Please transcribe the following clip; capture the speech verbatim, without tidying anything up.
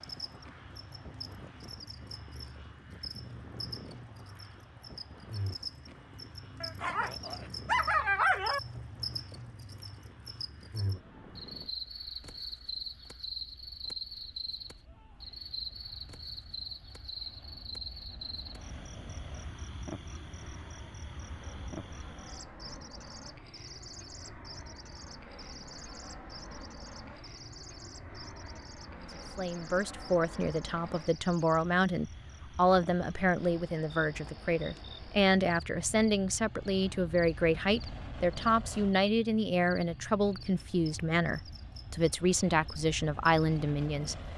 Flame burst forth near the top of the Tomboro mountain, all of them apparently within the verge of the crater. And after ascending separately to a very great height, their tops united in the air in a troubled, confused manner. Of its recent acquisition of island dominions,